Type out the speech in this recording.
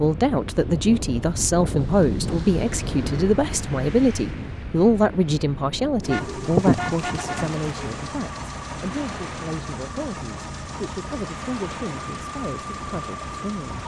will doubt that the duty thus self-imposed will be executed to the best of my ability, with all that rigid impartiality, all that cautious examination of the facts, and all the calculations of authorities, which recover distinguished things to expose the tragic experience.